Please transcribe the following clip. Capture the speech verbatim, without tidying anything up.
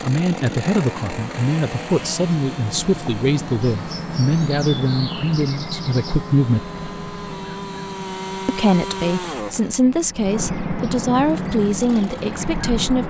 A man at the head of the coffin, a man at the foot, suddenly and swiftly raised the lid. The men gathered round, craned their necks with a quick movement. Who can it be, since in this case the desire of pleasing and the expectation of